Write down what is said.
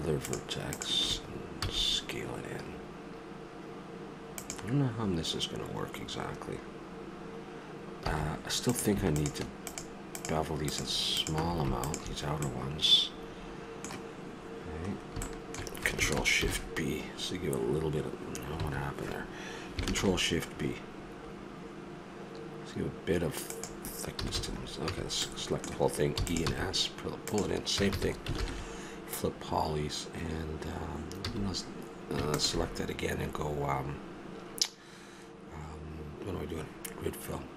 Other vertex and scale it in. I don't know how this is going to work exactly. I still think I need to bevel these a small amount, these outer ones. Okay. Control Shift B, so give it a little bit of, what happened there? Control Shift B. So give a bit of thickness to them. Okay, let's select the whole thing, E and S, pull it in, same thing. Flip polys and select that again and go, what am I doing? Grid fill.